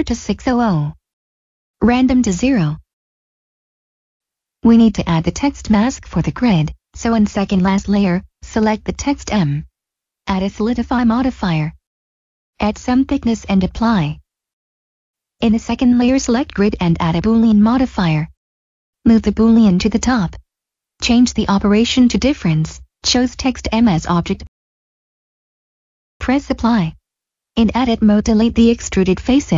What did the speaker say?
to 600. Random to 0. We need to add the text mask for the grid, so in second last layer, select the text M. Add a solidify modifier. Add some thickness and apply. In the second layer, select grid and add a Boolean modifier. Move the Boolean to the top. Change the operation to difference, shows text M as object. Press apply. In edit mode, delete the extruded faces.